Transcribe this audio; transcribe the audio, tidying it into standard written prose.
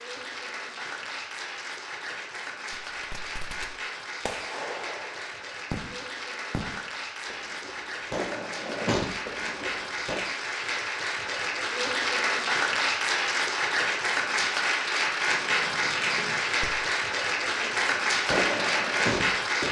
(no speech)